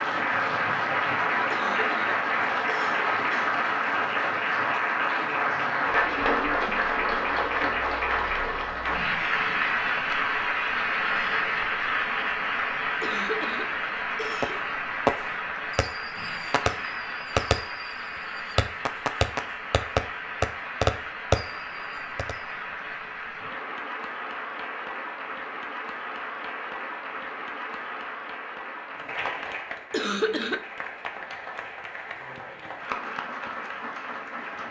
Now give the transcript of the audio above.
(no speech)